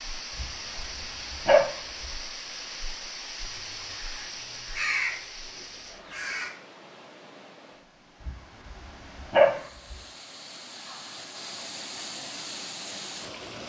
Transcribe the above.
(no speech)